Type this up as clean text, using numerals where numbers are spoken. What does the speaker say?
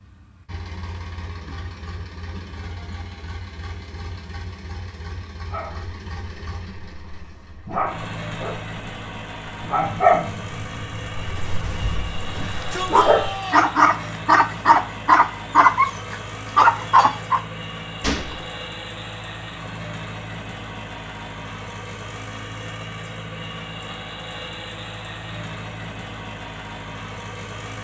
(no speech)